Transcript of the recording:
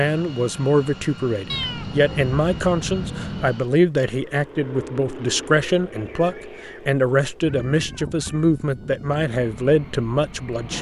man was more vituperated. Yet in my conscience, I believe that he acted with both discretion and pluck, and arrested a mischievous movement that might have led to much bloodshed.